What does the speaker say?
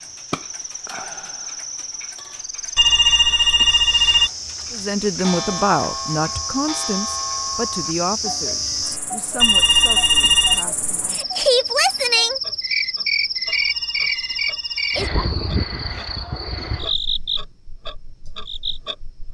Presented them with a bow, not to Constance, but to the officers, who somewhat sulkily passed them. Keep listening!